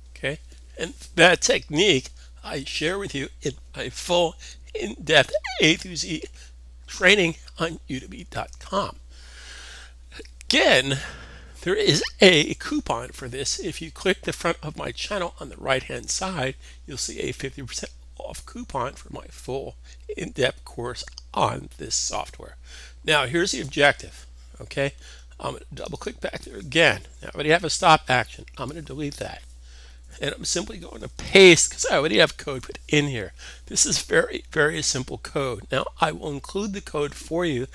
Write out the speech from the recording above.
Okay, and that technique I share with you in my full in-depth A through Z training on udemy.com. Again, there is a coupon for this. If you click the front of my channel on the right hand side, you'll see a 50% off coupon for my full in-depth course on this software. Now here's the objective. Okay, I'm going to double click back there again. Now I already have a stop action. I'm going to delete that, and I'm simply going to paste because I already have code put in here. This is very, very simple code. Now I will include the code for you